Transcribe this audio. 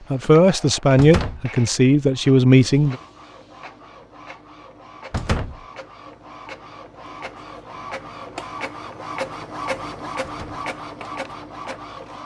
At first, the Spaniard had conceived that she was meeting